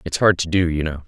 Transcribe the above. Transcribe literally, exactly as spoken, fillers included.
It's hard to do, you know.